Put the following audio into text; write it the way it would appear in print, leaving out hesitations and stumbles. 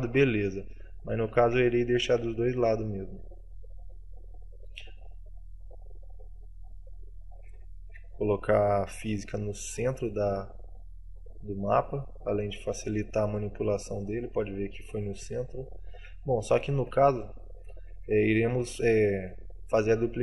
beleza. Mas no caso eu irei deixar dos dois lados mesmo. Colocar a física no centro do mapa, além de facilitar a manipulação dele, pode ver que foi no centro. Bom, só que no caso iremos fazer a duplicação